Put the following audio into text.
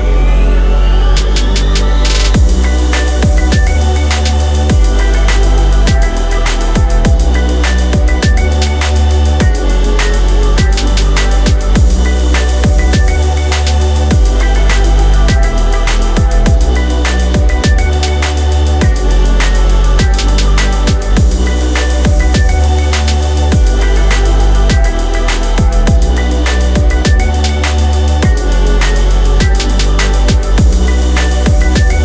(no speech)